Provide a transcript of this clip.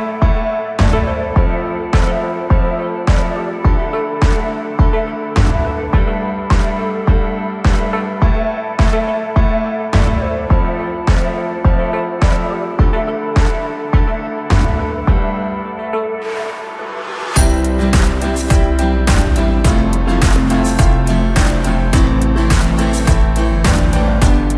(no speech)